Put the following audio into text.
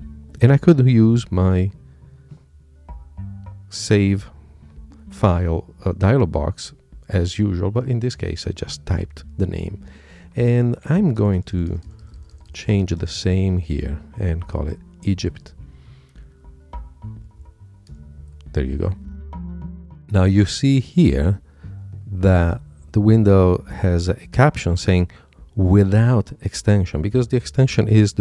And I could use my save file dialog box as usual, but in this case I just typed the name, and I'm going to change the same here and call it Egypt. There you go. Now you see here that the window has a caption saying without extension, because the extension is